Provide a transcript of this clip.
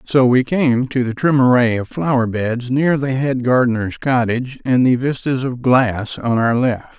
So we came to the trim array of flower beds near the head gardener's cottage and the vistas of glass on our left.